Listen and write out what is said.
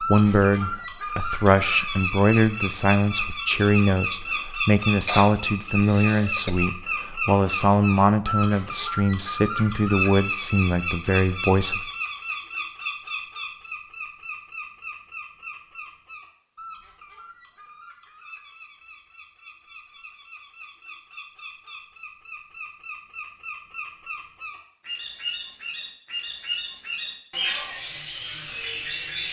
One bird, a thrush, embroidered the silence with cheery notes, making the solitude familiar and sweet, while the solemn monotone of the stream sifting through the woods seemed like the very voice of